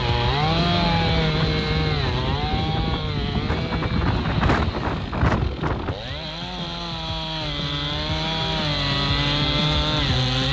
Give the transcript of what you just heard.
(no speech)